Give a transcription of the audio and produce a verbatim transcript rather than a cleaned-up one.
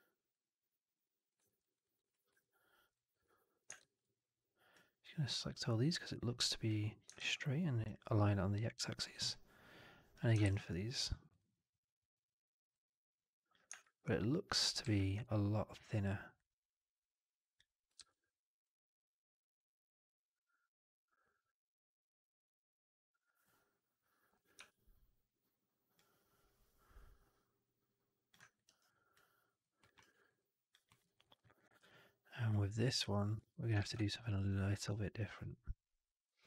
I'm going to select all these because it looks to be straight and align it on the x-axis. And again for these. But it looks to be a lot thinner. And with this one, we're going to have to do something a little bit different.